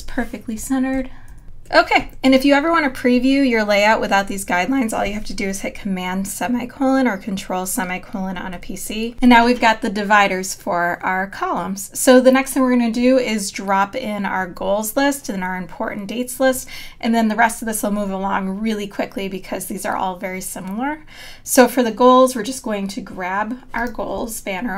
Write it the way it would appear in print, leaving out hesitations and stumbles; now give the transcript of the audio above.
perfectly centered. Okay, and if you ever want to preview your layout without these guidelines, all you have to do is hit Command semicolon or Control semicolon on a PC. And now we've got the dividers for our columns. So the next thing we're going to do is drop in our goals list and our important dates list, and then the rest of this will move along really quickly because these are all very similar. So for the goals, we're just going to grab our goals banner